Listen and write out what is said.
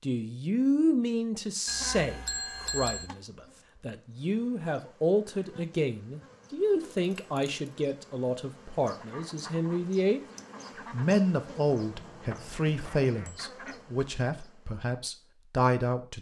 "Do you mean to say," cried Elizabeth, "that you have altered again? Do you think I should get a lot of partners as Henry VIII? Men of old had 3 failings, which have, perhaps, died out today.